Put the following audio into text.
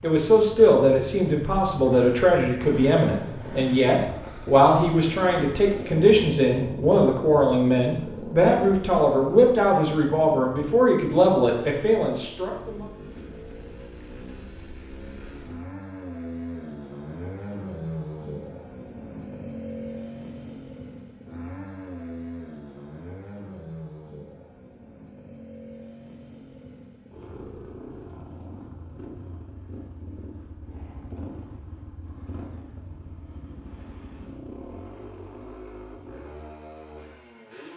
It was so still that it seemed impossible that a tragedy could be imminent. And yet, while he was trying to take the conditions in, one of the quarreling men, Bad Rufe Tolliver, whipped out his revolver, and before he could level it, a Phelan struck the muzzle.